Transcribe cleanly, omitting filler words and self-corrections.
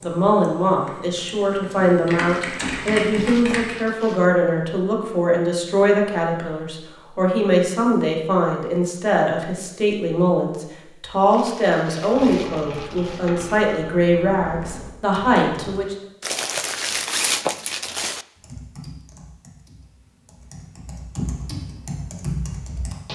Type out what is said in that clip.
The mullein moth is sure to find them out, and it behooves a careful gardener to look for and destroy the caterpillars, or he may someday find, instead of his stately mulleins, tall stems only clothed with unsightly gray rags, the height to which